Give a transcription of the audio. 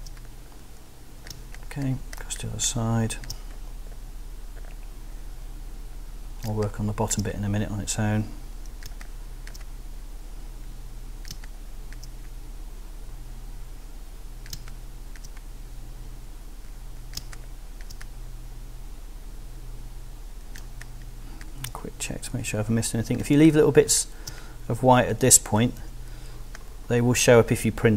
Okay, across to the other side. I'll work on the bottom bit in a minute on its own. Quick check to make sure I haven't missed anything. If you leave little bits of white at this point, they will show up if you print